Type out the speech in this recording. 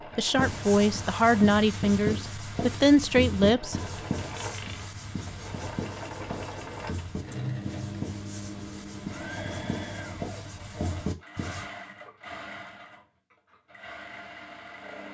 The sharp voice, the hard knotty fingers, the thin straight lips.